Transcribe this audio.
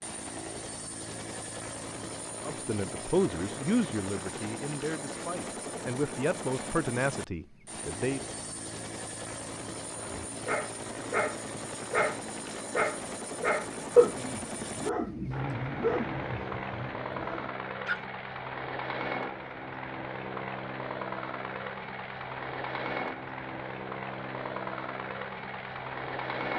Obstinate opposers use your liberty in their despite, and with the utmost pertinacity. They